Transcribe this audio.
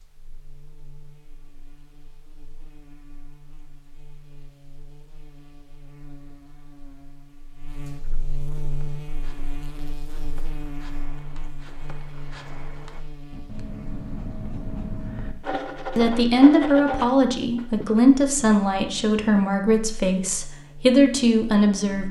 At the end of her apology, a glint of sunlight showed her Margaret's face, hitherto unobserved